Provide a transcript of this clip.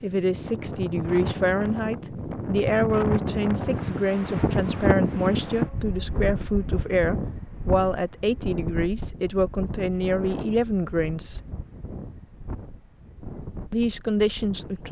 If it is 60 degrees Fahrenheit, the air will retain 6 grains of transparent moisture to the square foot of air, while at 80 degrees it will contain nearly 11 grains. These conditions